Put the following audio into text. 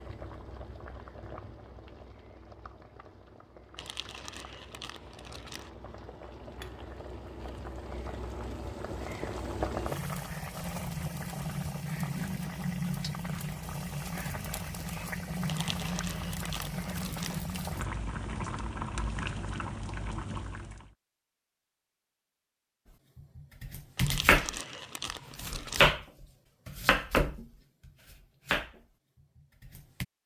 (no speech)